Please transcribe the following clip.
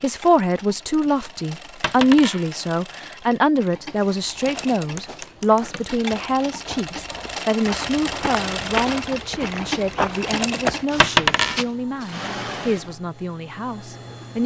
His forehead was too lofty, unusually so, and under it there was a straight nose, lost between the hairless cheeks that in a smooth curve ran into a chin shaped like the end of a snowshoe. The only man. His was not the only house.